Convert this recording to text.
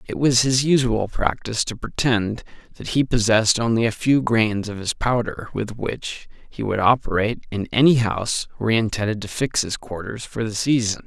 It was his usual practice to pretend that he possessed only a few grains of his powder with which he would operate in any house where he intended to fix his quarters for the season.